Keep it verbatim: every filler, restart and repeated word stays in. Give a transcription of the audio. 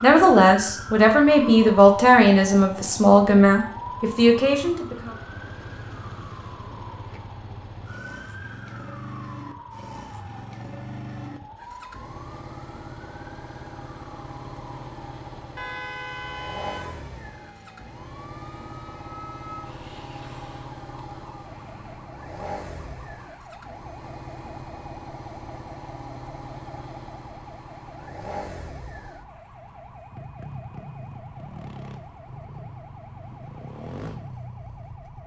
Nevertheless, whatever may be the Voltaireanism of the small gamin, if the occasion to become...